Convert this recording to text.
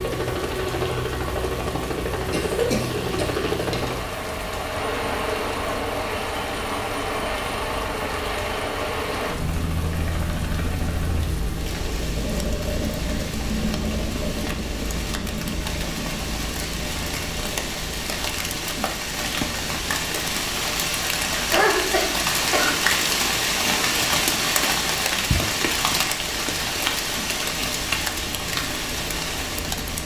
(no speech)